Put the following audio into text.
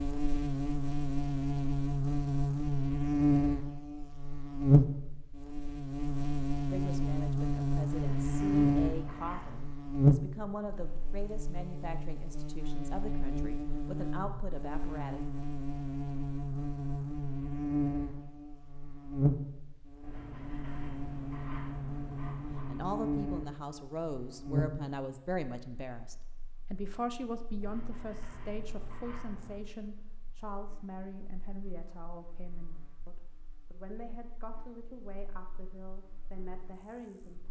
Rigorous management of President C.A. Coffin has become one of the greatest manufacturing institutions of the country, with an output of apparatus and all the people in the house rose, whereupon I was very much embarrassed. And before she was beyond the first stage of full sensation, Charles, Mary, and Henrietta all came in. But when they had got a little way up the hill, they met the Harrington